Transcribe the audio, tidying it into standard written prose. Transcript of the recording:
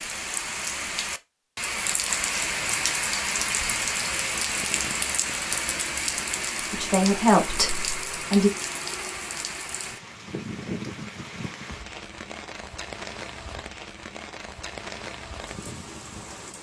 which they have helped and